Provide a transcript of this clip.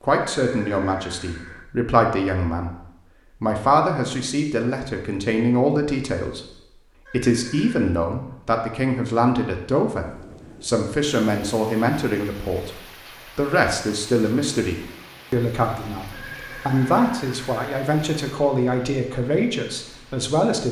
"Quite certain, your Majesty," replied the young man. "My father has received a letter containing all the details. It is even known that the king has landed at Dover. Some fishermen saw him entering the port. The rest is still a mystery." "Le Cardinal, and that is why I venture to call the idea courageous as well as